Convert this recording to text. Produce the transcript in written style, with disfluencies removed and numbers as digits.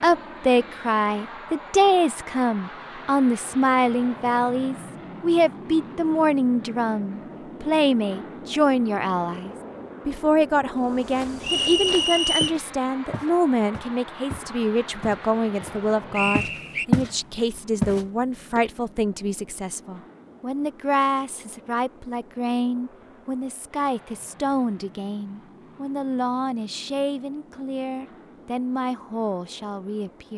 Up they cry, the day is come. On the smiling valleys, we have beat the morning drum. Playmate, join your allies. Before he got home again, he had even begun to understand that no man can make haste to be rich without going against the will of God, in which case it is the one frightful thing to be successful. When the grass is ripe like grain, when the scythe is stoned again, when the lawn is shaven clear, then my whole shall reappear.